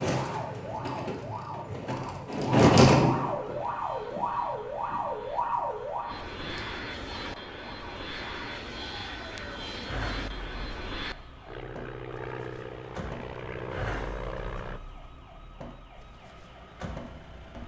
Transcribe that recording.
(no speech)